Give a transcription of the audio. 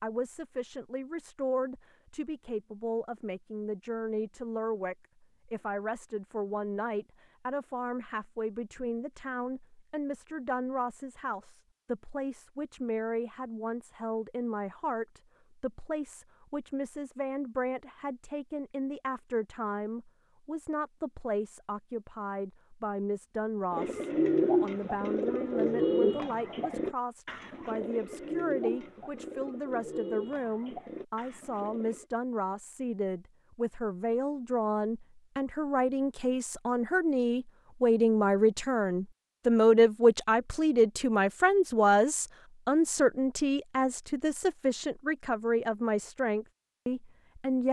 I was sufficiently restored to be capable of making the journey to Lerwick, if I rested for one night at a farm halfway between the town and Mr. Dunross's house, the place which Mary had once held in my heart, the place which Mrs. Van Brandt had taken in the after-time, was not the place occupied by Miss Dunross. On the boundary limit where the light was crossed by the obscurity which filled the rest of the room, I saw Miss Dunross seated, with her veil drawn and her writing case on her knee, waiting my return. The motive which I pleaded to my friends was uncertainty as to the sufficient recovery of my strength, and yet